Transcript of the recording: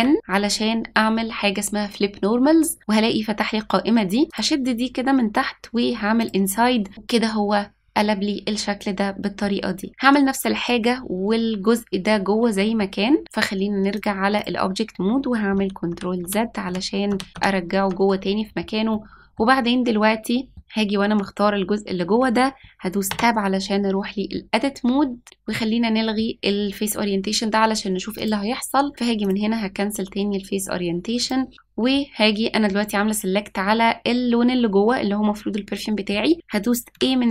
علشان اعمل حاجه اسمها فليب نورمالز، وهلاقي فتح لي القائمه دي، هشد دي كده من تحت وهعمل انسايد كده، هو قلب لي الشكل ده بالطريقه دي. هعمل نفس الحاجه والجزء ده جوه زي ما كان، فخلينا نرجع على الاوبجكت مود وهعمل كنترول زد علشان ارجعه جوه تاني في مكانه. وبعدين دلوقتي هاجي وانا مختار الجزء اللي جوه ده هدوس تاب علشان اروح لي الاديت مود، وخلينا نلغي الفيس اورينتيشن ده علشان نشوف ايه اللي هيحصل. فهاجي من هنا هكنسل تاني الفيس اورينتيشن، وهاجي انا دلوقتي عامله سيلكت على اللون اللي جوه اللي هو المفروض البرفيوم بتاعي، هدوس ايه من